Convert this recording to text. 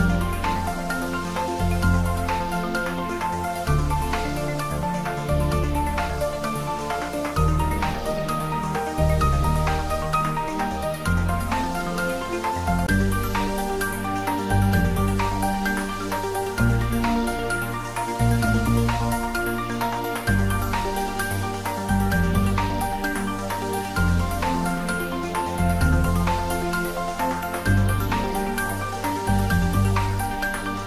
(no speech)